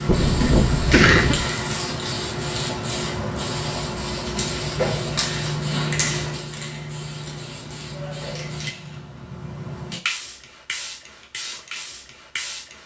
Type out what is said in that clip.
(no speech)